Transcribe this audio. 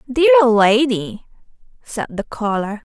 "Dear lady," said the caller,